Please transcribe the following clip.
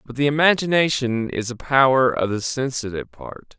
But the imagination is a power of the sensitive part.